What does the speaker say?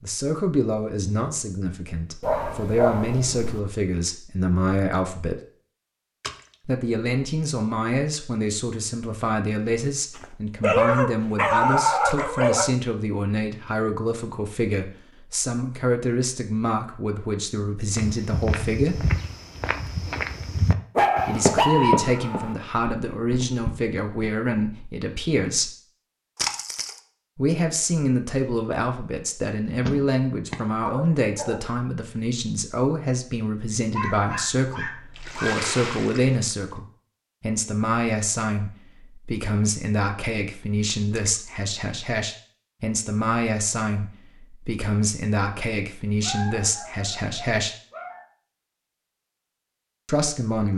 The circle below is not significant, for there are many circular figures in the Maya alphabet. That the Atlanteans or Mayas, when they sought to simplify their letters and combine them with others, took from the center of the ornate hieroglyphical figure some characteristic mark with which they represented the whole figure? It is clearly taken from the heart of the original figure wherein it appears. We have seen in the table of alphabets that in every language from our own day to the time of the Phoenicians, O has been represented by a circle, or a circle within a circle. Hence the Maya sign becomes in the archaic Phoenician this ###. Hence the Maya sign becomes in the archaic Phoenician this ###. Etruscan monuments